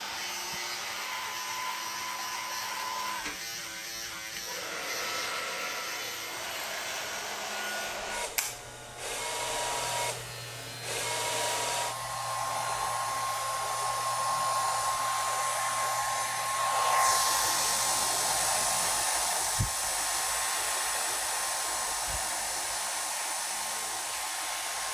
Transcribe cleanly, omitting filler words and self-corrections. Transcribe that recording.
(no speech)